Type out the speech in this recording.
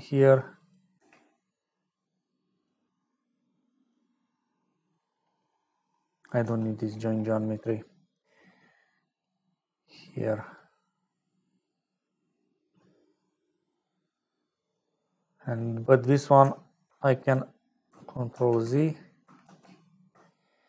here. I don't need this joint geometry here. But this one I can Control Z